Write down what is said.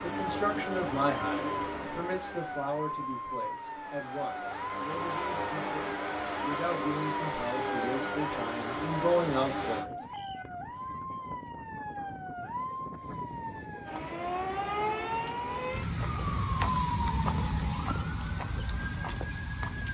The construction of my hive permits the flower to be placed at once when the bees complete, without being compelled to waste their time in going out for it.